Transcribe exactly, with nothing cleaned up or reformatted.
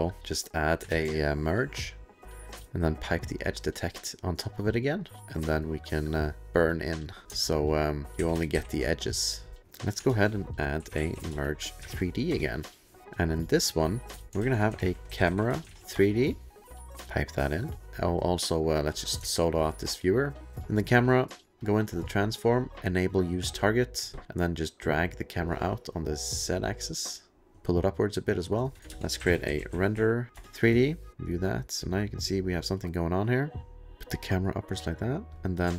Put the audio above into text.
just add a uh, merge and then pipe the edge detect on top of it again, and then we can uh, burn in, so um, you only get the edges. Let's go ahead and add a merge three D again, and in this one we're gonna have a camera three D, pipe that in. Oh, also uh, let's just solo out this viewer. In the camera, go into the transform, enable use target, and then just drag the camera out on the Z axis. Pull it upwards a bit as well. Let's create a render three D, view that. So now you can see we have something going on here. Put the camera upwards like that, and then